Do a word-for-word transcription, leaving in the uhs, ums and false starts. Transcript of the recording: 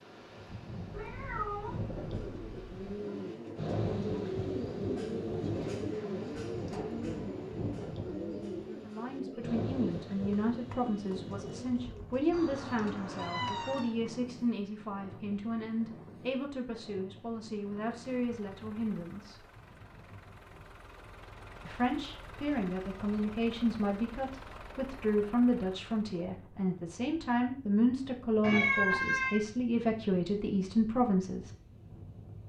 Between England and the United Provinces was essential. William thus found himself, before the year sixteen eighty-five came to an end, able to pursue his policy without serious let or hindrance. The French, fearing that their communications might be cut, withdrew from the Dutch frontier, and at the same time the Münster colonial forces hastily evacuated the eastern provinces.